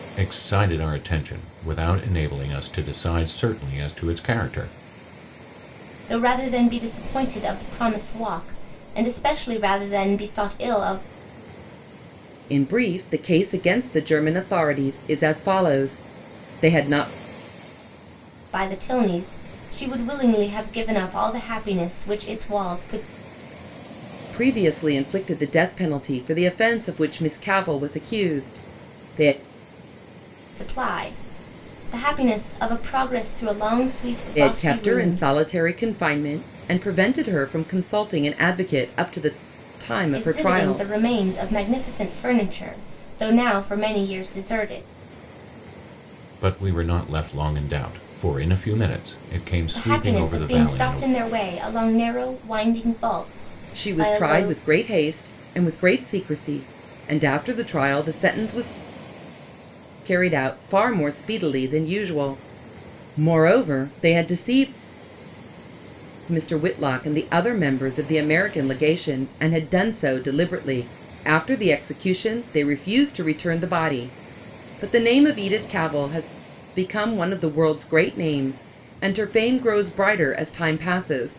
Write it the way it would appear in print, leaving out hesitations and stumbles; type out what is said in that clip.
excited our attention without enabling us to decide certainly as to its character. Though rather than be disappointed of the promised walk, and especially rather than be thought ill of. In brief, the case against the German authorities is as follows. They had not by the Tilneys, she would willingly have given up all the happiness which its walls could previously inflicted the death penalty for the offense of which Miss Cavell was accused. They had supplied the happiness of a progress through a long suite of they had kept her in solitary confinement and prevented her from consulting an advocate up to the time of her trial. The remains of magnificent furniture, though now for many years deserted. But we were not left long in doubt, for in a few minutes it came sweeping over the valley. The happiness of being stopped in their way along narrow, winding vaults. She was tried with great haste and with great secrecy, and after the trial the sentence was carried out far more speedily than usual. Moreover, they had deceived Mr. Whitlock and the other members of the American legation, and had done so deliberately. After the execution, they refused to return the body. But the name of Edith Cavell has become one of the world's great names, and her fame grows brighter as time passes.